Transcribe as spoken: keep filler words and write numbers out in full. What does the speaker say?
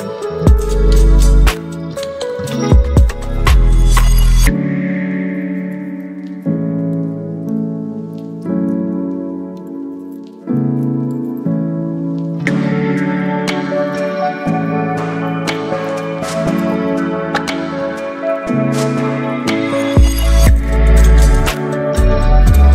(no speech)